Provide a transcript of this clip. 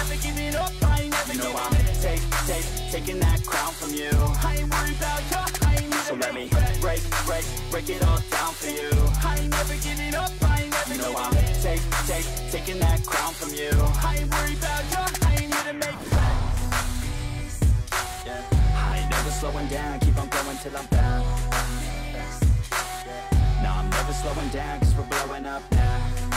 never give it up, I ain't never give up. Taking that crown from you. I ain't worried about you, I ain't never. So let me break it all down for you. I ain't never give it up, I ain't never give up. Taking that crown from you. I ain't worried about you, I ain't here to make friends. Yeah. I ain't never slowing down, keep on going till I'm back. No, I'm never slowing down, cause we're blowing up now.